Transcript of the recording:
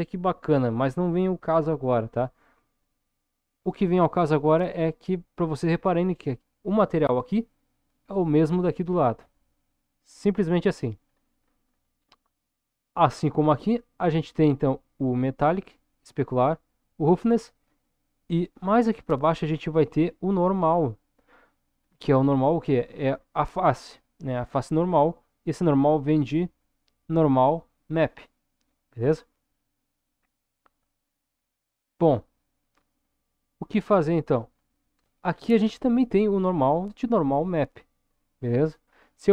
Que bacana, mas não vem o caso agora, tá? O que vem ao caso agora é que, para vocês repararem que o material aqui é o mesmo daqui do lado. Simplesmente assim. Assim como aqui, a gente tem então o metallic, especular, o roughness, e mais aqui para baixo a gente vai ter o normal, que é o normal, o que é a face, né? A face normal. Esse normal vem de normal map, beleza? Bom, o que fazer então? Aqui a gente também tem o normal de normal map, beleza? Se